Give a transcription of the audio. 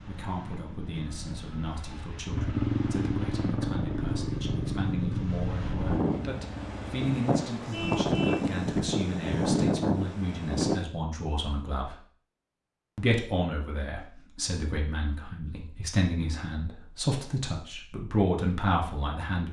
We can't put up with the innocence of nasty little children celebrating an expanded personage and expanding even more everywhere. But feeling an instant compunction that began to assume an air of statesmanlike moodiness as one draws on a glove. "Get on over there," said the great man kindly, extending his hand, soft to the touch, but broad and powerful like the hand